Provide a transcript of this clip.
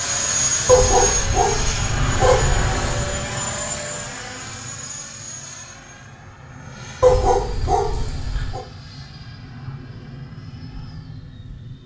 (no speech)